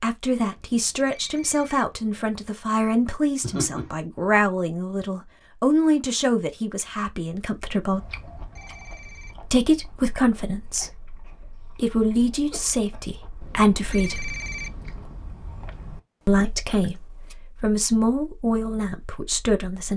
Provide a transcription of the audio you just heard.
After that, he stretched himself out in front of the fire and pleased himself by growling a little, only to show that he was happy and comfortable. Take it with confidence. It will lead you to safety and to freedom. Light came from a small oil lamp which stood on the center.